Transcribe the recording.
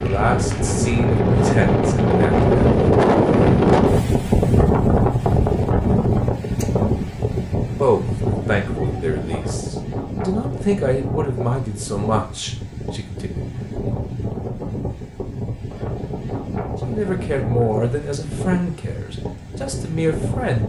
Last scene of the tent in Nantwich. Both were thankful for their release. I do not think I would have minded so much, she continued. She never cared more than as a friend cares, just a mere friend.